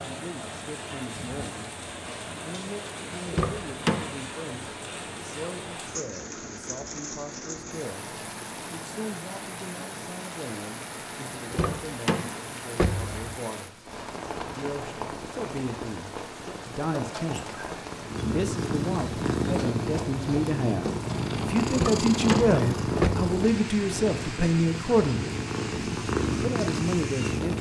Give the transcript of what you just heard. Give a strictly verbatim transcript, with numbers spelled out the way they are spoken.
Donnie's camp. This is the wallet heaven destined me to have. If you think I teach you well, I will leave it to yourself to pay me accordingly. Put out his money there.